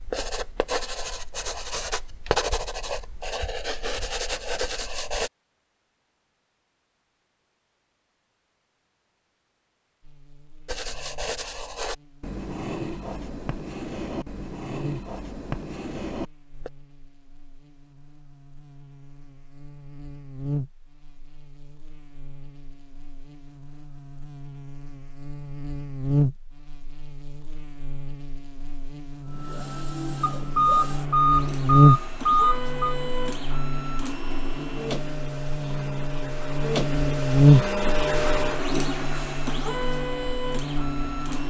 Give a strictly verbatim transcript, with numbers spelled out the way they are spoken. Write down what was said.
Mm-hmm.